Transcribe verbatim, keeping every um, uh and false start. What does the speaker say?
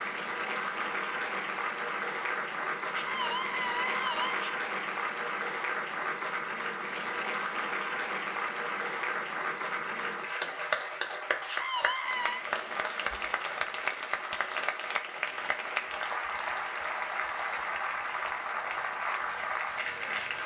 (no speech)